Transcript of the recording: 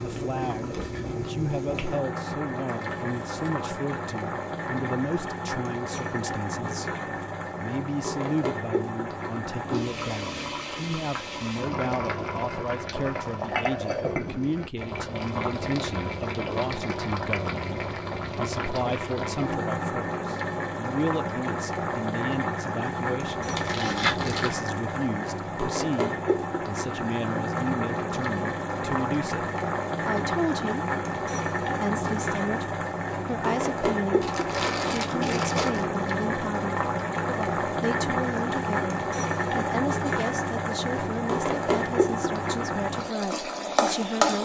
The flag which you have upheld so long and with so much fortitude under the most trying circumstances may be saluted by you on taking it down. We have no doubt of the authorized character of the agent who communicated to you the intention of the Washington government to supply Fort Sumter by force. You will at once demand its evacuation, and if this is refused, proceed in such a manner as you may determine to reduce it. I told you, Ansley stammered, her eyes appealing, making her explain in living powder. They two were alone together, and Annesley guessed that the chauffeur must have had his instructions where to drive, but she heard no